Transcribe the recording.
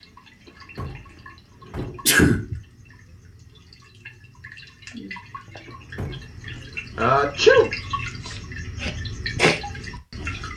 Chew!